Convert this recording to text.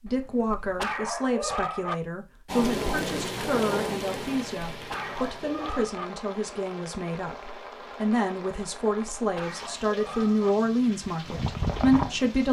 Dick Walker, the slave speculator, who had purchased Kerr and Althezia, put them in prison until his gang was made up, and then, with his 40 slaves, started for the New Orleans market. Men should be